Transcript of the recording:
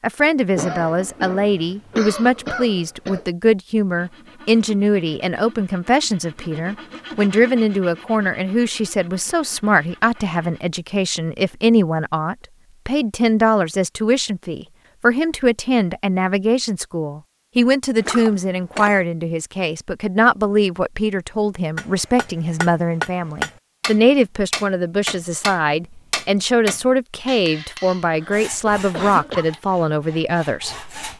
A friend of Isabella's, a lady, who was much pleased with the good humor, ingenuity, and open confessions of Peter, when driven into a corner, and who, she said, was so smart he ought to have an education, if anyone ought, paid $10 as tuition fee for him to attend a navigation school. He went to the Tombs and inquired into his case, but could not believe what Peter told him respecting his mother and family. The native pushed one of the bushes aside and showed a sort of cave formed by a great slab of rock that had fallen over the others.